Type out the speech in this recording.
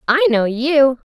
I know you.